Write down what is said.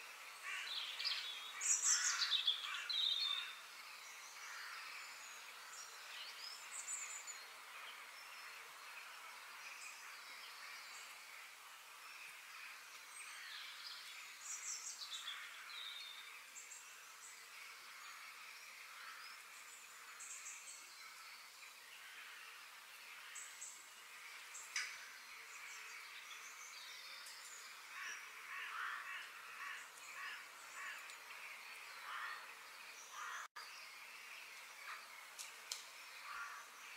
(no speech)